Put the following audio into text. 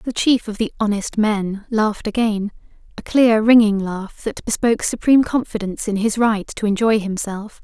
The chief of the honest men laughed again, a clear, ringing laugh that bespoke supreme confidence in his right to enjoy himself.